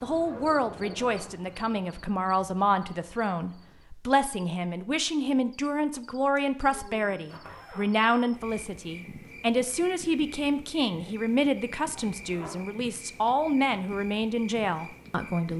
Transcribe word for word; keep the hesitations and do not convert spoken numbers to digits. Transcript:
The whole world rejoiced in the coming of Kamar al-Zaman to the throne, blessing him and wishing him endurance of glory and prosperity, renown and felicity. And as soon as he became king, he remitted the customs dues and released all men who remained in jail. Not going to